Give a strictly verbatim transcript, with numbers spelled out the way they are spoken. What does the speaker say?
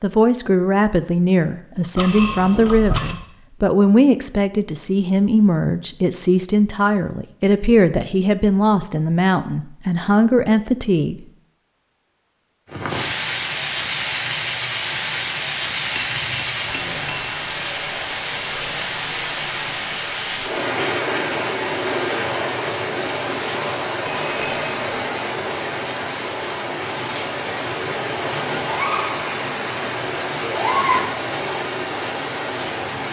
The voice grew rapidly nearer, ascending from the river. But when we expected to see him emerge, it ceased entirely. It appeared that he had been lost in the mountain, and hunger and fatigue